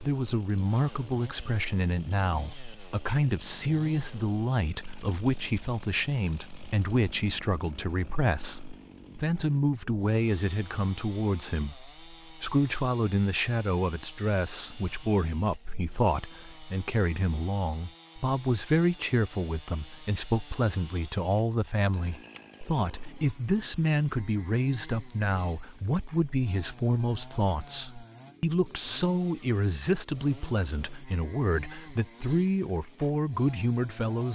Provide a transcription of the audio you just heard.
There was a remarkable expression in it now, a kind of serious delight of which he felt ashamed and which he struggled to repress. Phantom moved away as it had come towards him. Scrooge followed in the shadow of its dress, which bore him up, he thought, and carried him along. Bob was very cheerful with them and spoke pleasantly to all the family. Thought, if this man could be raised up now, what would be his foremost thoughts? He looked so irresistibly pleasant, in a word, that 3 or 4 good-humored fellows